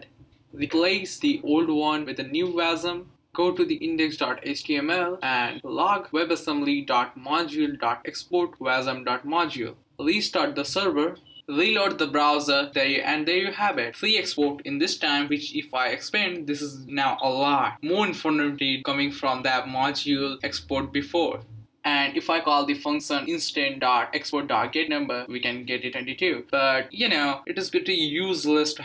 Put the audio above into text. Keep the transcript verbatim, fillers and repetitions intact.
replace the old one with a new WASM, go to the index dot H T M L and log webassembly dot module dot export wasm dot module. Restart the server, reload the browser, there you, and there you have it. Free export in this time, which if I expand, this is now a lot more informative coming from that module export before. And if I call the function instant dot export dot get number, we can get it twenty-two. But you know, it is pretty useless to